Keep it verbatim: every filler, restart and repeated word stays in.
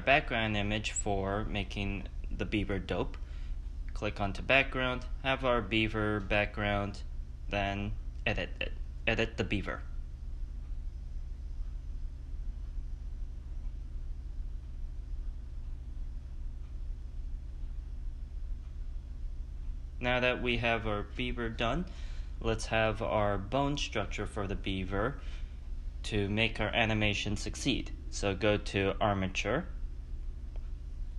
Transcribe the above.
background image for making the beaver dope. Click onto background, have our beaver background, then edit it. Edit the beaver. Now that we have our beaver done, let's have our bone structure for the beaver to make our animation succeed. So go to Armature,